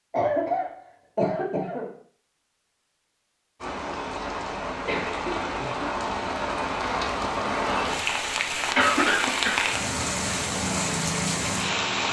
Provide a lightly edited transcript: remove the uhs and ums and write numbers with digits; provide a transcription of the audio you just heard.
(no speech)